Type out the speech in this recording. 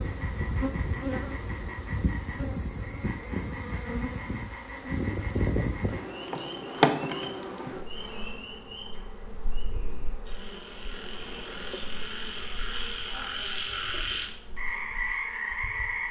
(no speech)